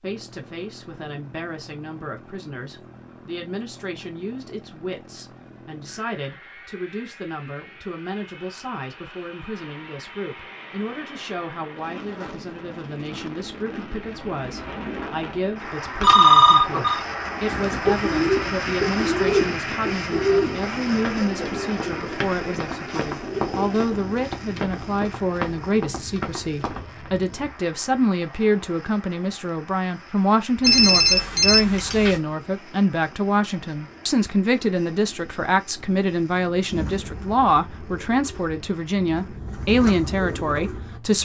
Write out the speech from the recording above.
Face to face with an embarrassing number of prisoners, the administration used its wits and decided to reduce the number to a manageable size before imprisoning this group. In order to show how widely representative of the nation this group of pickets was, I give its personnel compute. It was evident that the administration was cognizant of every move in this procedure before it was executed. Although the writ had been applied for in the greatest secrecy, a detective suddenly appeared to accompany Mr. O'Brien from Washington to Norfolk during his stay in Norfolk and back to Washington. Persons convicted in the district for acts committed in violation of district law were transported to Virginia, alien territory, to